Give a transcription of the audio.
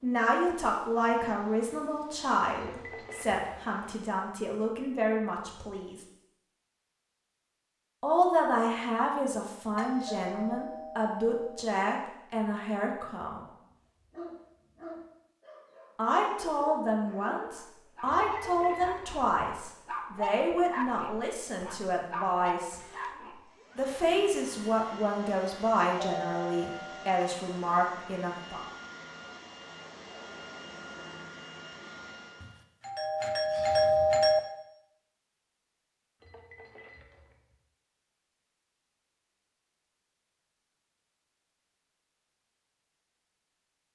"Now you talk like a reasonable child," said Humpty Dumpty, looking very much pleased. "All that I have is a fine gentleman, a boot jack, and a hair comb." "I told them once, I told them twice, they would not listen to advice." "The face is what one goes by generally," Alice remarked in a thought.